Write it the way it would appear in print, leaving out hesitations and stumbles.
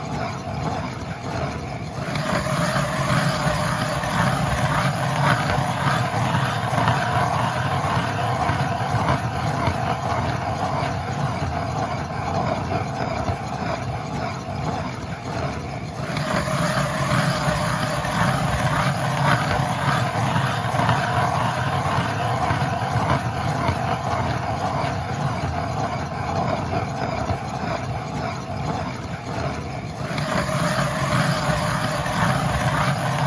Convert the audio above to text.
(no speech)